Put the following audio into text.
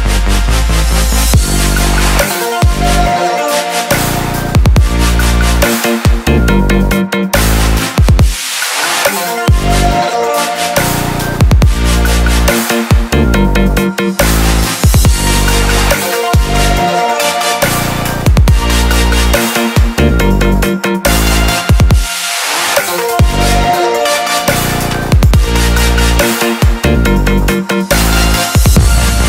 (no speech)